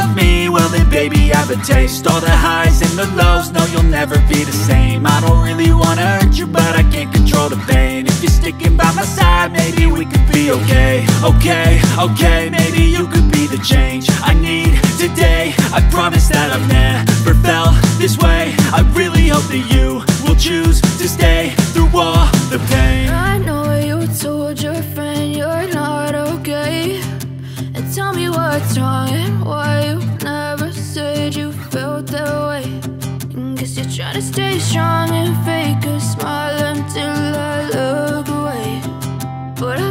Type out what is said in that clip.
me? Well then baby have a taste. All the highs and the lows, no you'll never be the same. I don't really wanna hurt you but I can't control the pain. If you're sticking by my side, maybe we could be okay. Okay, maybe you could be the change I need today. I promise that I've never felt this way. I really hope that you will choose to stay through all the pain. I know you told your friend you're not okay, and tell me what's wrong and why you never said you felt that way. And guess you're trying to stay strong and fake a smile until I look away. But